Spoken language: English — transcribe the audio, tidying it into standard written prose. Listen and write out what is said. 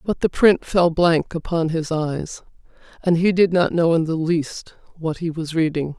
But the print fell blank upon his eyes, and he did not know in the least what he was reading.